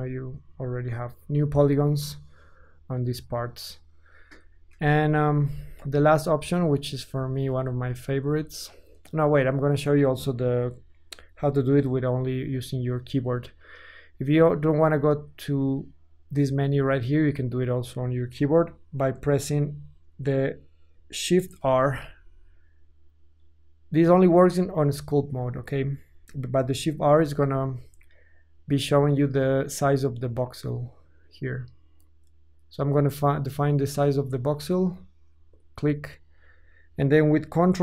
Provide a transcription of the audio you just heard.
you already have new polygons on these parts. And the last option, which is for me one of my favorites. No, wait, I'm going to show you also how to do it with only using your keyboard. If you don't want to go to this menu right here, you can do it also on your keyboard by pressing the Shift R. This only works on sculpt mode, okay? But the Shift R is gonna be showing you the size of the voxel here. So I'm gonna define the size of the voxel, click, and then with Ctrl